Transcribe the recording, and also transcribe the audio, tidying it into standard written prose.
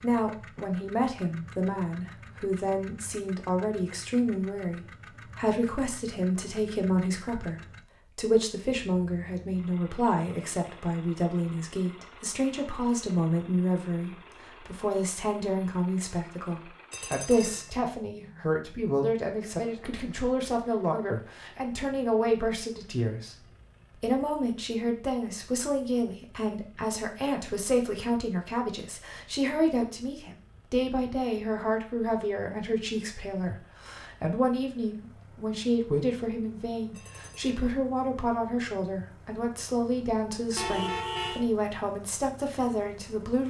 Now, when he met him, the man, who then seemed already extremely weary, had requested him to take him on his crupper, to which the fishmonger had made no reply except by redoubling his gait. The stranger paused a moment in reverie before this tender and calming spectacle. At this, Tephany, hurt, bewildered, and excited, could control herself no longer, and turning away burst into tears. In a moment she heard Themis whistling gaily, and as her aunt was safely counting her cabbages, she hurried out to meet him. Day by day her heart grew heavier and her cheeks paler, and one evening, when she had waited for him in vain, she put her water pot on her shoulder and went slowly down to the spring. And he went home and stuck the feather into the blue